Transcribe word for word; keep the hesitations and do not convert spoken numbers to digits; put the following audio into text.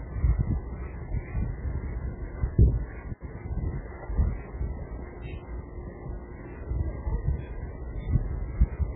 (no speech)